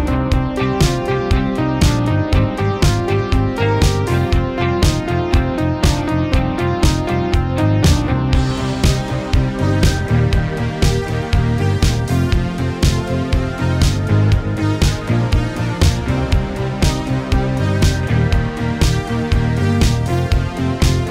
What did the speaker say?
(no speech)